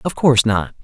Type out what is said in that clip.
Of course not.